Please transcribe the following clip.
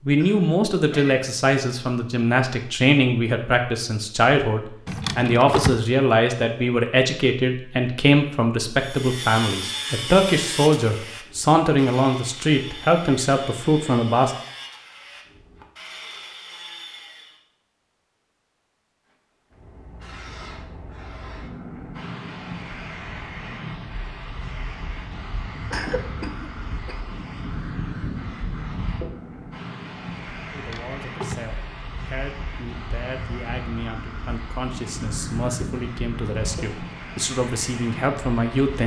We knew most of the drill exercises from the gymnastic training we had practiced since childhood, and the officers realized that we were educated and came from respectable families. A Turkish soldier sauntering along the street helped himself to fruit from a basket. Help me, Dad, he egged me onto unconsciousness, mercifully came to the rescue. Instead of receiving help from my youth